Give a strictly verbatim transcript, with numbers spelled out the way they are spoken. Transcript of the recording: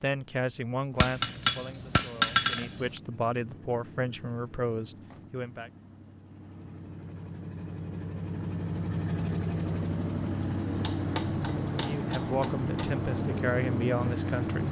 Then, casting one glance at the swelling of the soil beneath which the body of the poor Frenchman reposed, he went back. He have welcomed a tempest to carry him beyond this country.